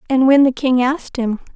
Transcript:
And when the king asked him,